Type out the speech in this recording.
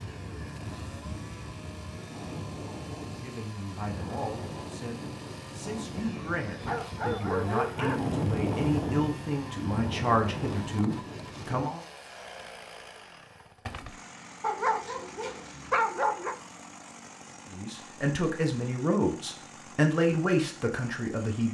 Given by them all, said, "Since you grant that you are not able to lay any ill thing to my charge hitherto, come on." And took as many roads, and laid waste the country of the Hebrews.